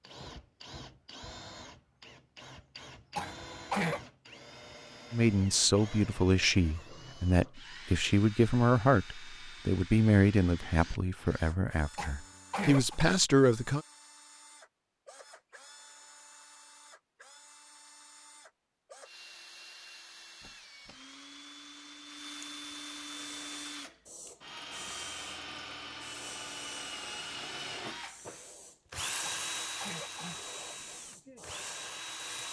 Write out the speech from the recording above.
Maiden so beautiful as she, and that if she would give him her heart, they would be married and live happily forever after. He was pastor of the